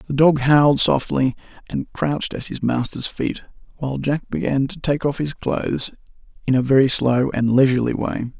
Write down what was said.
The dog howled softly and crouched at his master's feet, while Jack began to take off his clothes in a very slow and leisurely way.